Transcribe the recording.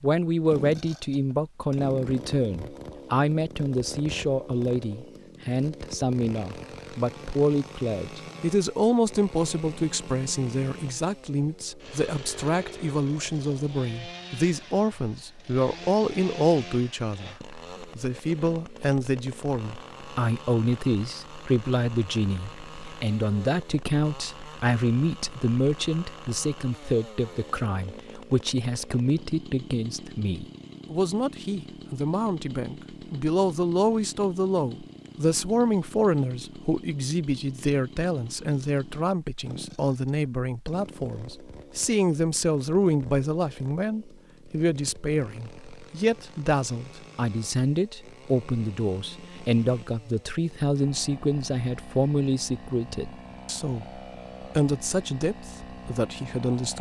When we were ready to embark on our return, I met on the seashore a lady, handsome enough, but poorly clad. It is almost impossible to express in their exact limits the abstract evolutions of the brain. These orphans were all in all to each other, the feeble and the deformed. "I own this," replied the genie, "and on that account I remit the merchant the second third of the crime which he has committed against me." Was not he, the mountebank, below the lowest of the low, the swarming foreigners who exhibited their talents and their trumpetings on the neighboring platforms, seeing themselves ruined by the laughing man, were despairing, yet dazzled? I descended, opened the doors, and dug up the 3,000 sequins I had formerly secreted. So, and at such depth that he had understood